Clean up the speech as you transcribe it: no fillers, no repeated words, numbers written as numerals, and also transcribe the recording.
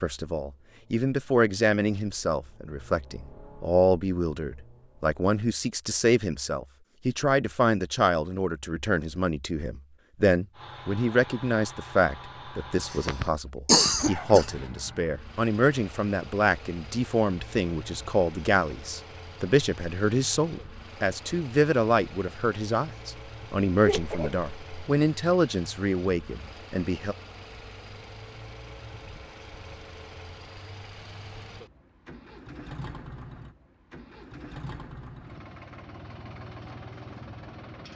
First of all, even before examining himself and reflecting, all bewildered, like one who seeks to save himself, he tried to find the child in order to return his money to him. Then, when he recognized the fact that this was impossible, he halted in despair. On emerging from that black and deformed thing which is called the galleys, the bishop had hurt his soul, as too vivid a light would have hurt his eyes on emerging from the dark. When intelligence reawakened and beheld...